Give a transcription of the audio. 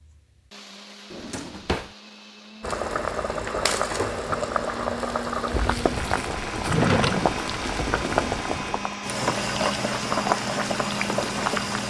(no speech)